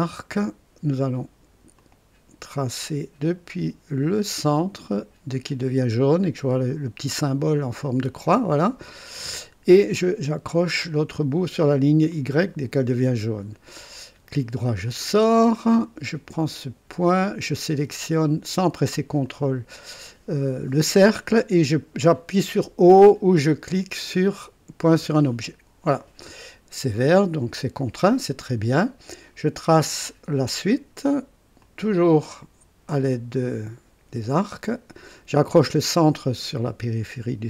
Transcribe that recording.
arc. Nous allons tracer depuis le centre, dès qu'il devient jaune et que je vois le petit symbole en forme de croix, voilà. Et j'accroche l'autre bout sur la ligne Y dès qu'elle devient jaune. Clic droit, je sors, je prends ce point, je sélectionne sans presser CTRL le cercle et j'appuie sur O ou je clique sur point sur un objet. Voilà, c'est vert, donc c'est contraint, c'est très bien. Je trace la suite, toujours à l'aide des arcs. J'accroche le centre sur la périphérie du